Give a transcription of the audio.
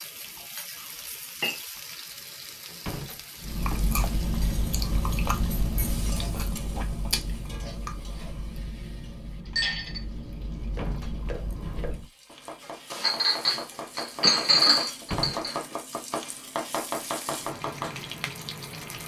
(no speech)